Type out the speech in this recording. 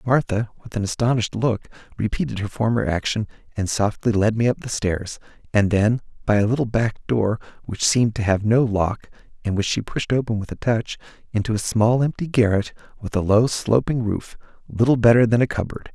Martha, with an astonished look, repeated her former action and softly led me up the stairs, and then, by a little back door which seemed to have no lock, and which she pushed open with a touch, into a small empty garret with a low sloping roof, little better than a cupboard.